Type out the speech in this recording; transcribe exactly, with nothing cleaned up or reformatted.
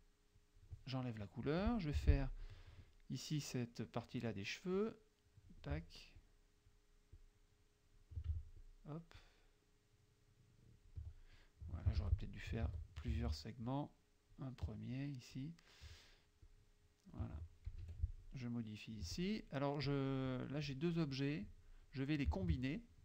j'enlève la couleur, je vais faire ici cette partie-là des cheveux, tac, hop, voilà, j'aurais peut-être dû faire plusieurs segments, un premier ici, voilà, je modifie ici, alors je, là j'ai deux objets, je vais les combiner,